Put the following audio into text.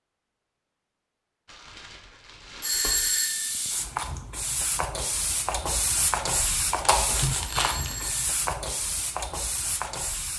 (no speech)